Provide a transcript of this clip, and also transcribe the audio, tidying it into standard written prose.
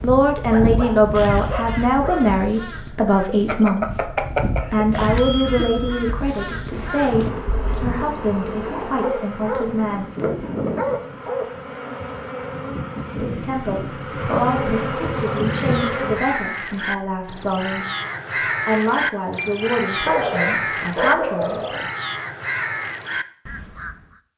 Lord and Lady Loughborough have now been married above 8 months, and I will do the lady the credit to say that her husband is quite an altered man. His temper, for all perceptibly changed for the better since I last saw him, and likewise rewarding punishment, are contrary.